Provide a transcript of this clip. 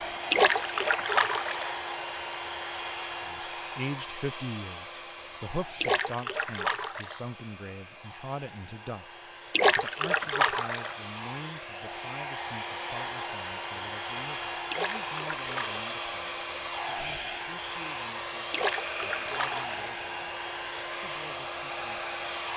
Aged 50 years, the hoofs of Scott tramped his sunken grave and trod it into dust. But the arch of his tires remained to defy the strength of thoughtless hands that would have removed every grain of land on the planet. The past 50 years of